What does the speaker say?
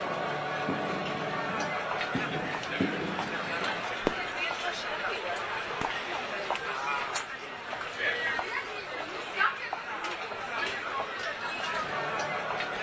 (no speech)